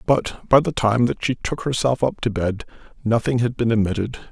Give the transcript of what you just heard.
But by the time that she took herself up to bed, nothing had been emitted,